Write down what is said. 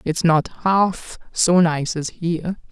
It's not half so nice as here.